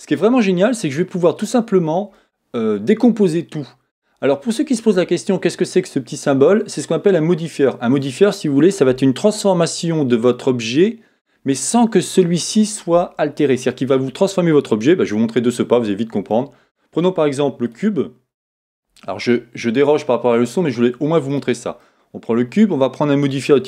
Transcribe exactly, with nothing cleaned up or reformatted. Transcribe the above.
Ce qui est vraiment génial, c'est que je vais pouvoir tout simplement euh, décomposer tout. Alors pour ceux qui se posent la question, qu'est-ce que c'est que ce petit symbole? C'est ce qu'on appelle un modifieur. Un modifieur, si vous voulez, ça va être une transformation de votre objet, mais sans que celui-ci soit altéré. C'est-à-dire qu'il va vous transformer votre objet. Ben, je vais vous montrer de ce pas, vous allez vite comprendre. Prenons par exemple le cube. Alors je, je déroge par rapport à la leçon, mais je voulais au moins vous montrer ça. On prend le cube, on va prendre un modifieur